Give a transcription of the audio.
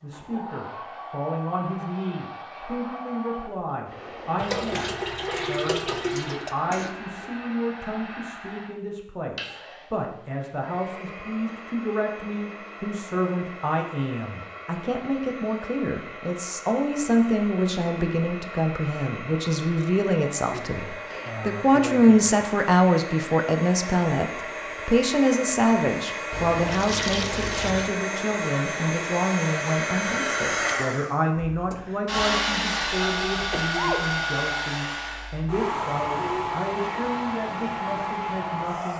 The speaker, falling on his knee, prudently replied, "I admit, sir, neither eyes to see nor tongue to speak in this place, but as the House is pleased to direct me, whose servant I am." "I can't make it more clear. It's only something which I am beginning to comprehend, which is revealing itself to me." The quadroon sat for hours before Edna's palette, patient as a savage, while the housemaid took charge of her children and the drawing-room went untasted. "Whether I may not likewise be disturbed with fears and jealousy, and if so, I assure you that this message has nothing